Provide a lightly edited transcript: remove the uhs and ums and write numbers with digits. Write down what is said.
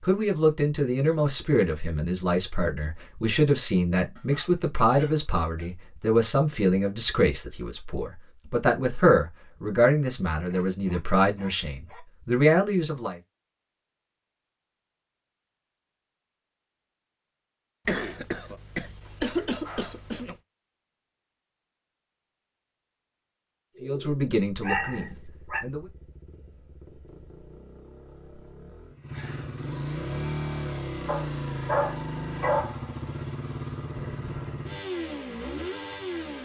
Could we have looked into the innermost spirit of him and his life's partner, we should have seen that, mixed with the pride of his poverty, there was some feeling of disgrace that he was poor, but that with her, regarding this matter, there was neither pride nor shame. The realities of life. Fields were beginning to look green, and the